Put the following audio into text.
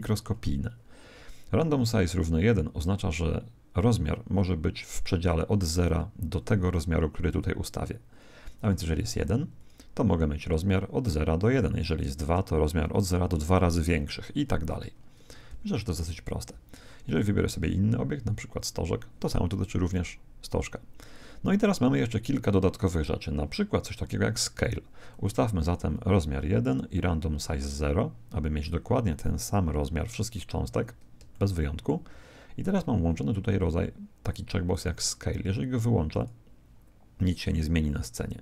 mikroskopijne. Random size równy 1 oznacza, że rozmiar może być w przedziale od 0 do tego rozmiaru, który tutaj ustawię. A więc jeżeli jest 1, to mogę mieć rozmiar od 0 do 1. Jeżeli jest 2, to rozmiar od 0 do 2 razy większych i tak dalej. Myślę, że to jest dosyć proste. Jeżeli wybiorę sobie inny obiekt, na przykład stożek, to samo dotyczy również stożka. No i teraz mamy jeszcze kilka dodatkowych rzeczy, na przykład coś takiego jak scale. Ustawmy zatem rozmiar 1 i random size 0, aby mieć dokładnie ten sam rozmiar wszystkich cząstek, bez wyjątku. I teraz mam włączony tutaj rodzaj, taki checkbox jak scale. Jeżeli go wyłączę, nic się nie zmieni na scenie.